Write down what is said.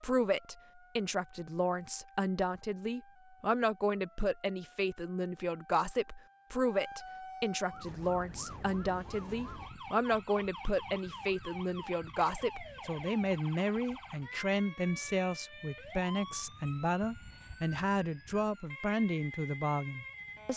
"Prove it," interrupted Lawrence undauntedly. "I'm not going to put any faith in Lynnfield gossip." "Prove it," interrupted Lawrence undauntedly. "I'm not going to put any faith in Lynnfield gossip." So they made merry and crammed themselves with bannocks and butter, and had a drop of brandy into the bargain.